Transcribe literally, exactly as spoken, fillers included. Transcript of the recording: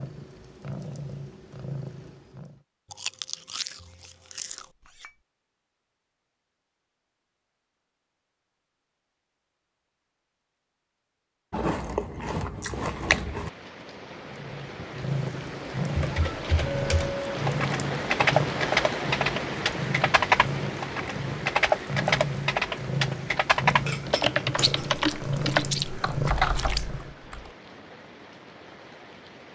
(no speech)